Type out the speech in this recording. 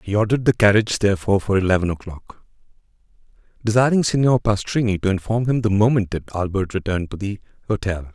He ordered the carriage, therefore, for 11 o'clock, desiring Signor Pastrini to inform him the moment that Albert returned to the hotel.